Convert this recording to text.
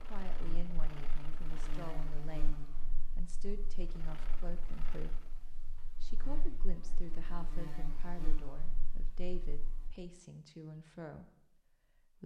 quietly in one evening from a stroll on the lane, and stood taking off cloak and hood, she caught a glimpse through the half-open parlour door of David pacing to and fro,